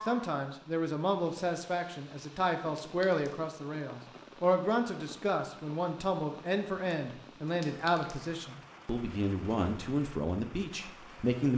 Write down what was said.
Sometimes there was a mumble of satisfaction as the tie fell squarely across the rails, or a grunt of disgust when one tumbled end for end and landed out of position. People began to run to and fro on the beach, making the